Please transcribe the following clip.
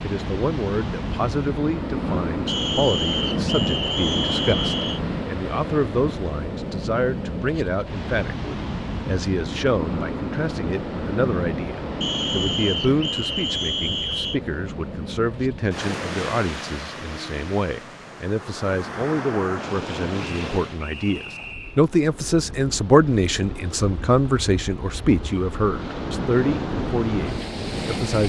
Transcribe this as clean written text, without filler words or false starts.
It is the one word that positively defines the quality of the subject being discussed, and the author of those lines desired to bring it out emphatically, as he has shown by contrasting it with another idea. It would be a boon to speech-making if speakers would conserve the attention of their audiences in the same way, and emphasize only the words representing the important ideas. Note the emphasis and subordination in some conversation or speech you have heard. 30 and 48. Emphasize